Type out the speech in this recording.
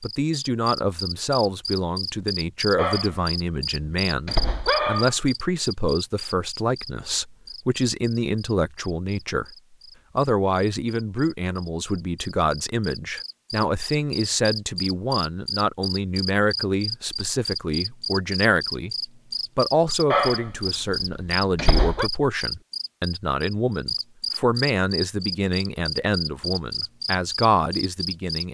but these do not of themselves belong to the nature of the divine image in man, unless we presuppose the first likeness, which is in the intellectual nature. Otherwise, even brute animals would be to God's image. Now, a thing is said to be one not only numerically, specifically, or generically, but also according to a certain analogy or proportion, and not in woman. For man is the beginning and end of woman, as God is the beginning